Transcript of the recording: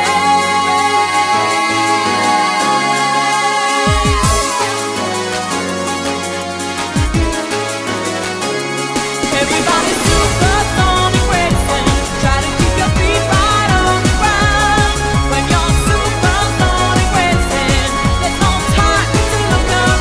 (no speech)